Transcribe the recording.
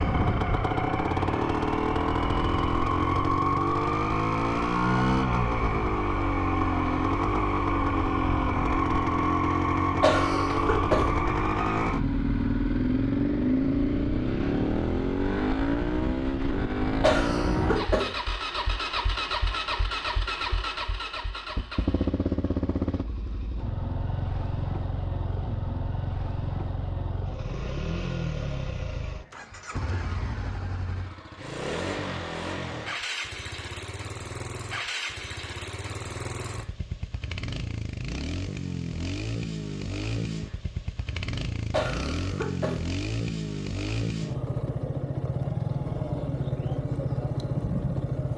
(no speech)